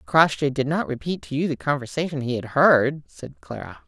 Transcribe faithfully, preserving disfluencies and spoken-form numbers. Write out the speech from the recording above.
"Crossjay did not repeat to you the conversation he had heard," said Clara.